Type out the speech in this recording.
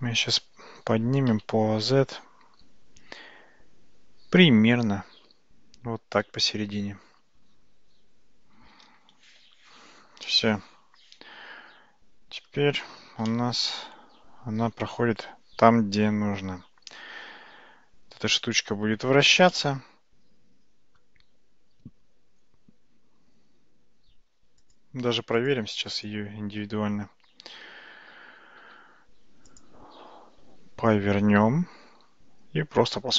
Мы сейчас поднимем по Z примерно вот так посередине. Все. Теперь у нас она проходит там, где нужно. Эта штучка будет вращаться. Даже проверим сейчас ее индивидуально. Повернем и просто посмотрим.